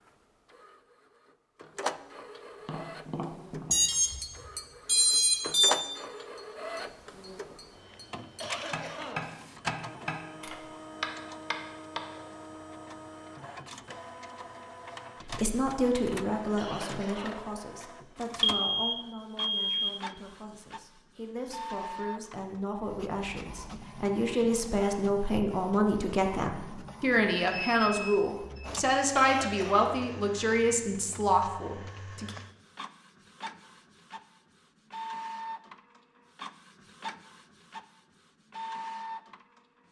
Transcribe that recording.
It's not due to irregular or spiritual causes, but to our own normal natural mental processes. He lives for thrills and novel reactions, and usually spares no pain or money to get them. Tyranny of Hanno's rule, satisfied to be wealthy, luxurious, and slothful.